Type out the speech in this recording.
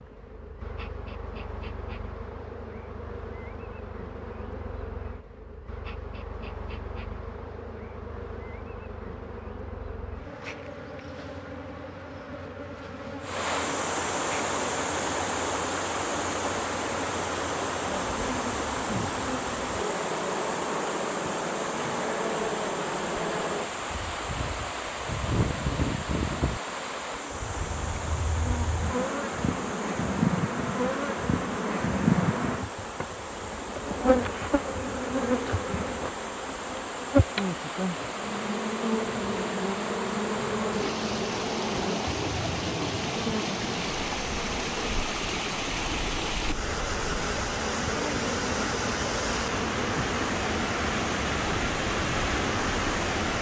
(no speech)